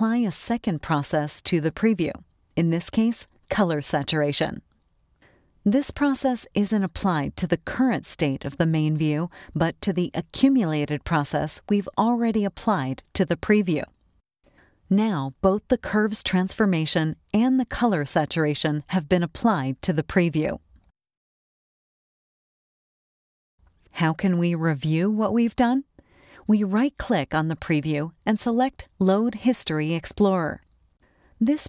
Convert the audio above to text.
apply a second process to the preview, in this case, color saturation. This process isn't applied to the current state of the main view, but to the accumulated process we've already applied to the preview. Now, both the curves transformation and the color saturation have been applied to the preview. How can we review what we've done? We right-click on the preview and select Load History Explorer. This